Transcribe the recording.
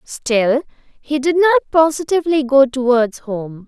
Still, he did not positively go towards home.